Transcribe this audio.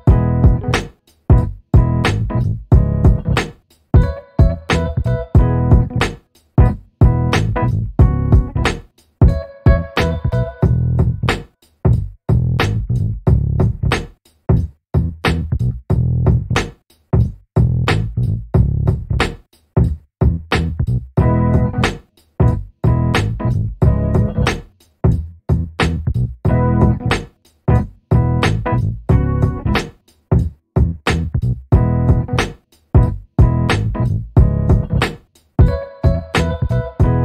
(no speech)